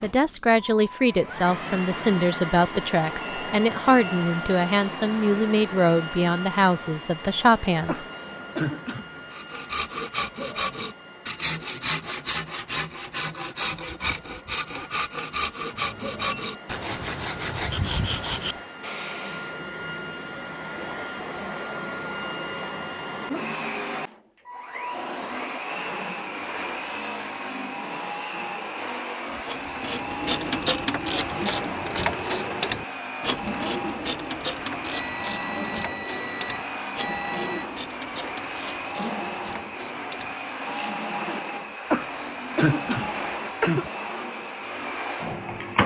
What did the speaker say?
The dust gradually freed itself from the cinders about the tracks, and it hardened into a handsome, newly made road beyond the houses of the shop hands.